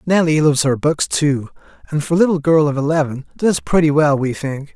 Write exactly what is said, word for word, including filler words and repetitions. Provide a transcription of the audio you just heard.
Nellie loves her books too, and for a little girl of eleven, does pretty well, we think.